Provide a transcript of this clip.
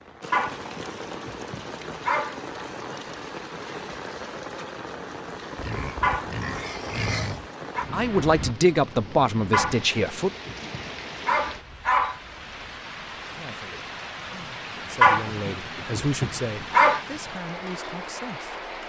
I would like to dig up the bottom of this ditch here, Carefully, said the young lady, as who should say, "This man at least talks sense."